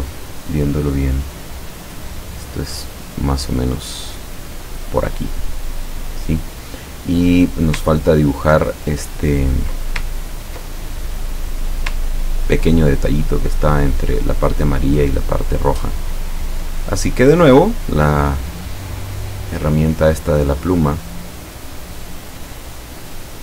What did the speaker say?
viéndolo bien, esto es más o menos por aquí, ¿sí? Y nos falta dibujar este pequeño detallito que está entre la parte amarilla y la parte roja. Así que de nuevo, la herramienta esta de la pluma,